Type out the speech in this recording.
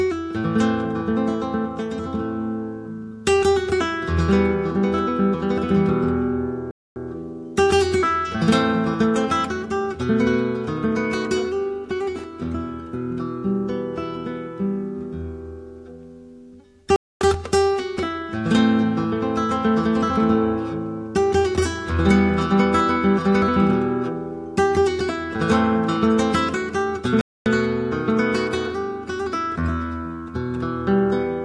(no speech)